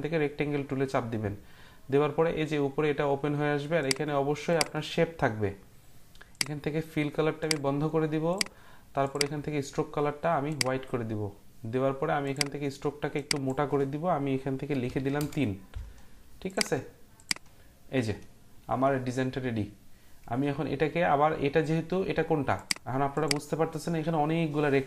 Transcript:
থেকে রেক্টেঙ্গেল টুলে চাপ দিবেন, দেওয়ার পরে এই যে উপরে এটা ওপেন হয়ে আসবে আর এখানে অবশ্যই আপনার শেপ থাকবে। এখান থেকে ফিল কালারটা আমি বন্ধ করে দিব, তারপর এখান থেকে স্ট্রোক কালারটা আমি হোয়াইট করে দিব। দেওয়ার পরে আমি এখান থেকে স্ট্রোকটাকে একটু মোটা করে দিব, আমি এখান থেকে লিখে দিলাম 3। ঠিক আছে, এই যে আমার ডিজাইনটা রেডি। আমি এখন এটাকে আবার এটা যেহেতু এটা কোনটা এখন আপনারা বুঝতে পারতেছেন, এখানে অনেকগুলো